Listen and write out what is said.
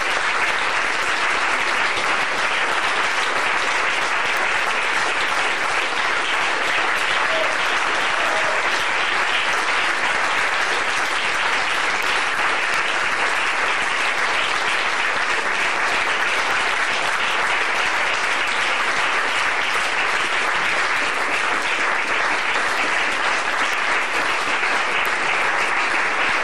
(no speech)